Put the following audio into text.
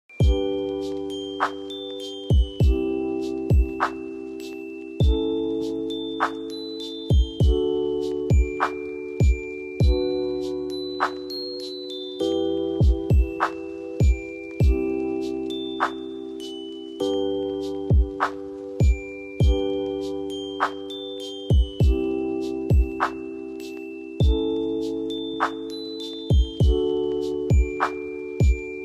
(no speech)